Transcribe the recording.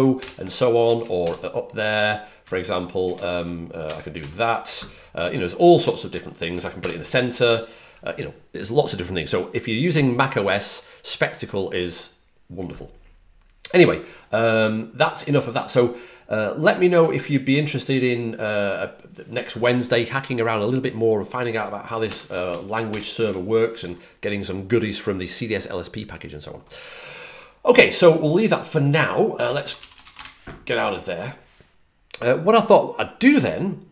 and so on, or up there, for example, I can do that. There's all sorts of different things. I can put it in the center. There's lots of different things. So if you're using macOS, Spectacle is wonderful. Anyway, that's enough of that. So let me know if you'd be interested in next Wednesday hacking around a little bit more and finding out about how this language server works and getting some goodies from the CDS LSP package and so on. Okay, so we'll leave that for now. Let's get out of there. What I thought I'd do then